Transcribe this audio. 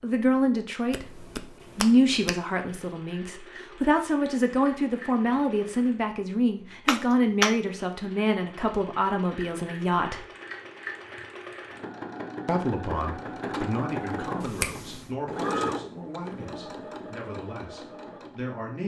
The girl in Detroit knew she was a heartless little minx, without so much as going through the formality of sending back his ring, has gone and married herself to a man and a couple of automobiles and a yacht. Travel upon, but not even common roads, nor horses, nor wagons. Nevertheless, there are